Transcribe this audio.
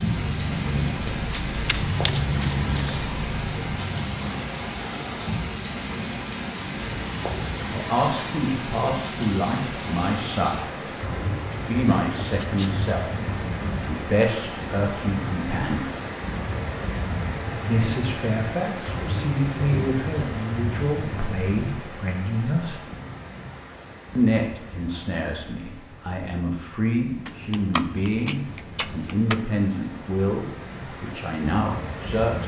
Ask these past life myself to be my second self, the best person he can be. Mrs. Fairfax received me with her usual plain friendliness. Net ensnares me. I am a free human being, an independent will, which I now exert